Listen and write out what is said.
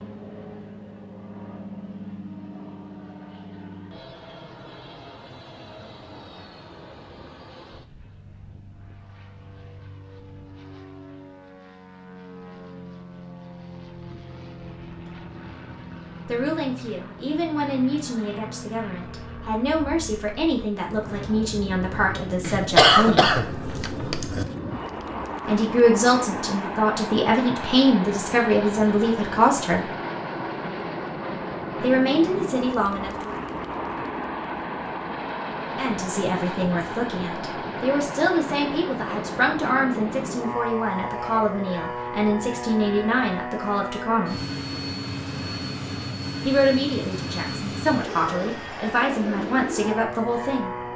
The ruling few, even when in mutiny against the government, had no mercy for anything that looked like mutiny on the part of the subject only. And he grew exultant in the thought of the evident pain the discovery of his unbelief had caused her. They remained in the city long enough, and to see everything worth looking at. They were still the same people that had sprung to arms in 1641 at the call of O'Neill, and in 1689 at the call of Tyrconnell. He wrote immediately to Jackson, somewhat haughtily, advising him at once to give up the whole thing.